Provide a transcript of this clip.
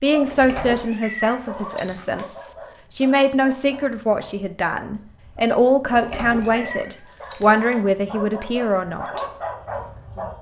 Being so certain herself of his innocence, she made no secret of what she had done, and all Coketown waited, wondering whether he would appear or not.